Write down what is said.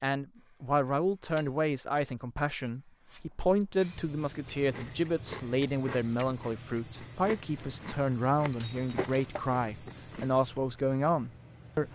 and while Raoul turned away his eyes in compassion, he pointed to the musketeers the gibbets laden with their melancholy fruit. The firekeepers turned round on hearing the great cry, and asked what was going on.